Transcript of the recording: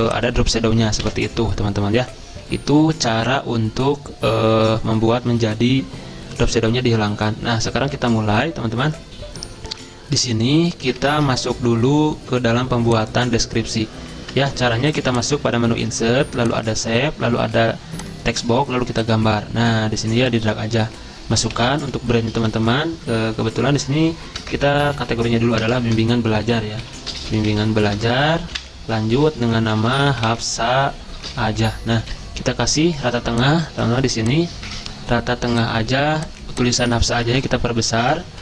ada drop shadownya seperti itu teman-teman ya. Itu cara untuk membuat menjadi drop shadownya dihilangkan. Nah sekarang kita mulai teman-teman. Di sini kita masuk dulu ke dalam pembuatan deskripsi ya. Caranya kita masuk pada menu insert, lalu ada save, lalu ada text box, lalu kita gambar. Nah di sini ya di drag aja. Masukkan untuk brand teman-teman. Kebetulan di sini kita kategorinya dulu adalah bimbingan belajar ya. Bimbingan belajar, lanjut dengan nama Hafsa aja. Nah kita kasih rata tengah, teman-teman. Di sini rata tengah aja, tulisan Hafsa aja kita perbesar.